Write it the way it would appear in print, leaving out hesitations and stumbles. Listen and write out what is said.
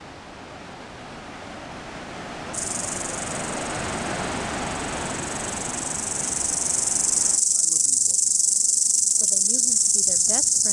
So they knew him to be their best friend.